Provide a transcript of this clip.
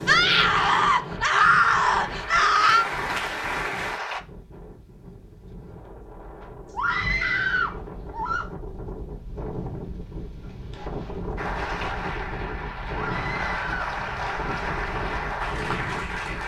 (no speech)